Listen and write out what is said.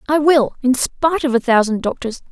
I will, in spite of 1,000 doctors.